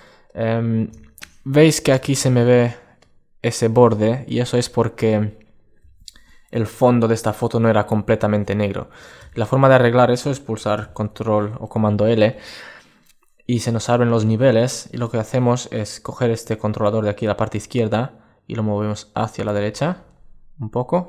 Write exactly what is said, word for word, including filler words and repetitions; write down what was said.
Eh, Veis que aquí se me ve ese borde y eso es porque el fondo de esta foto no era completamente negro. La forma de arreglar eso es pulsar control o comando L y se nos abren los niveles, y lo que hacemos es coger este controlador de aquí a la parte izquierda y lo movemos hacia la derecha un poco